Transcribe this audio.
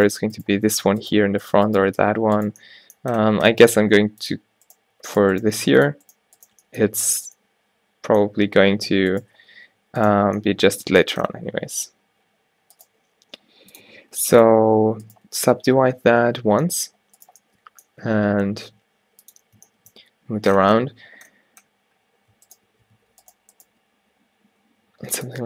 it's going to be this one here in the front or that one. I guess I'm going to, for this here, it's probably going to be just later on anyways. So subdivide that once and move it around. Something